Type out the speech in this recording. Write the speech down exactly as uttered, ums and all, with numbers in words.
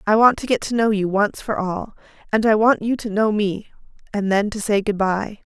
I want to get to know you once for all, and I want you to know me, and then to say goodbye.